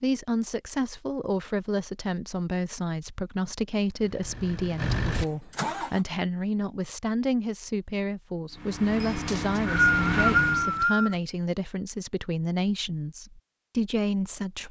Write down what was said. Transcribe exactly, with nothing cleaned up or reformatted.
These unsuccessful or frivolous attempts on both sides prognosticated a speedy end to the war, and Henry, notwithstanding his superior force, was no less desirous than James of terminating the differences between the nations. Lady Jane said